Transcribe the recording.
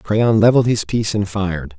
Creon leveled his piece and fired.